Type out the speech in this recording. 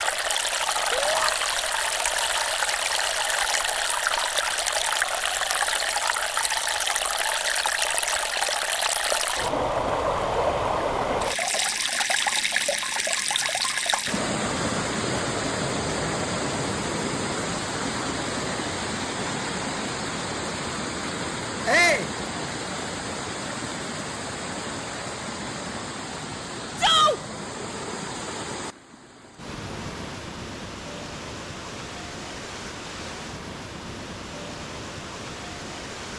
(no speech)